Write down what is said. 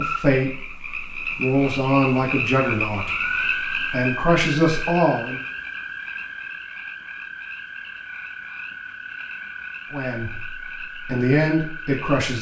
Fate rolls on like a juggernaut and crushes us all when, in the end, it crushes